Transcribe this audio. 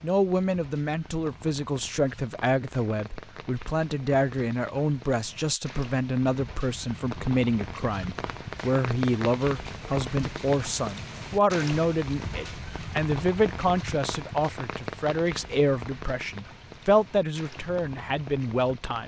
No women of the mental or physical strength of Agatha Webb would plant a dagger in her own breast just to prevent another person from committing a crime, were he lover, husband, or son. Water noted it, and the vivid contrast it offered to Frederick's air of depression, felt that his return had been well timed.